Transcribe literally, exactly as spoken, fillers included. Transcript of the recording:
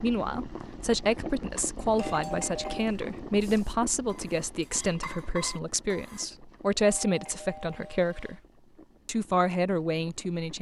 Meanwhile, such expertness, qualified by such candor, made it impossible to guess the extent of her personal experience, or to estimate its effect on her character. Too far ahead or weighing too many changes